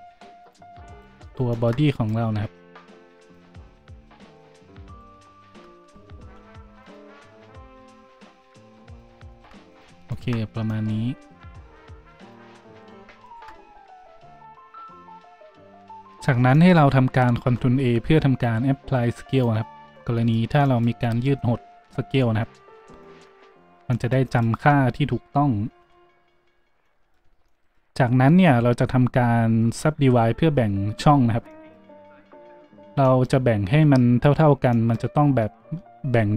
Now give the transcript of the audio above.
ตัวบอดี้ของเรานะครับโอเคประมาณนี้จากนั้นให้เราทำการ Ctrl A เพื่อทำการ Apply Scale นะครับกรณีถ้าเรามีการยืดหด Scale นะครับมันจะได้จำค่าที่ถูกต้องจากนั้นเนี่ยเราจะทำการ Subdivide เพื่อแบ่งช่องนะครับเราจะแบ่งให้มันเท่าๆกันมันจะต้องแบบแบ่ง